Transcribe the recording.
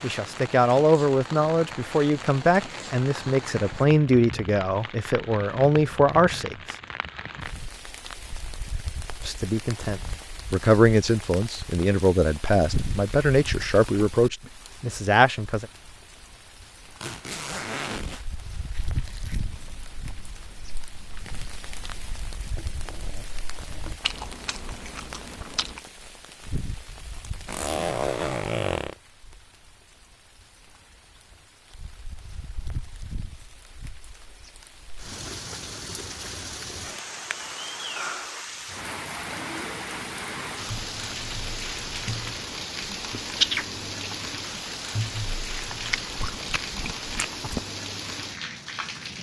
We shall stick out all over with knowledge before you come back, and this makes it a plain duty to go, if it were only for our sakes. Just to be content. Recovering its influence, in the interval that had passed, my better nature sharply reproached me. Mrs. Asham, cousin.